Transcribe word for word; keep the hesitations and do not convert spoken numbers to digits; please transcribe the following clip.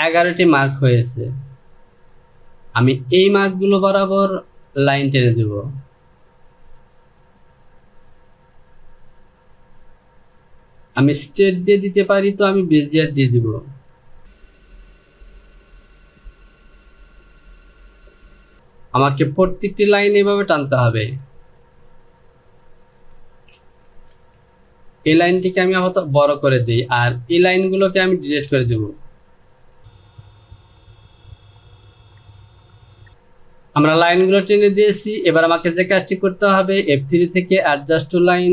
এগারোটি মার্ক হয়েছে। আমি এই মার্কগুলো বরাবর লাইন টেনে দেব। আমি স্ট্রেট দিয়ে দিতে পারি, তো আমি বেজিয়ার দিয়ে দিব। আমাকে প্রত্যেকটি লাইন এভাবে টানতে হবে। এই লাইনটিকে আমি আপাতত বড় করে দিই, আর এই লাইনগুলোকে আমি ডিলিট করে দেব। আমরা লাইনগুলো টেনে দিয়েছি। এবার আমাকে যে কাজটি করতে হবে, এফ থ্রি থেকে অ্যাডজাস্ট টু লাইন